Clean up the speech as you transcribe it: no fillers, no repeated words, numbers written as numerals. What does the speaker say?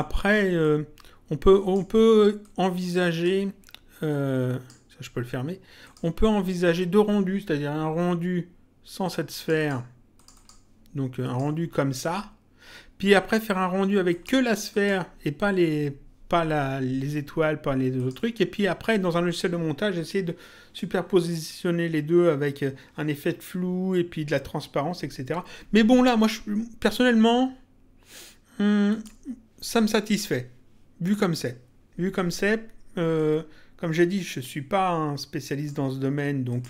Après, on peut envisager, ça je peux le fermer, on peut envisager deux rendus, c'est-à-dire un rendu sans cette sphère, donc un rendu comme ça, puis après faire un rendu avec que la sphère et pas les étoiles, pas les autres trucs, et puis après dans un logiciel de montage essayer de superpositionner les deux avec un effet de flou et puis de la transparence, etc. Mais bon là, moi personnellement, ça me satisfait, vu comme c'est. Comme j'ai dit, je ne suis pas un spécialiste dans ce domaine, donc